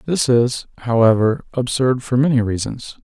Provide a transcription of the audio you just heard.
This is, however, absurd for many reasons.